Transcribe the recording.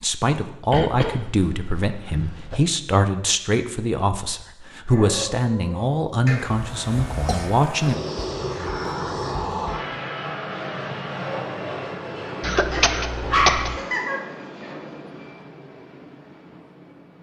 In spite of all I could do to prevent him, he started straight for the officer, who was standing all unconscious on the corner, watching it.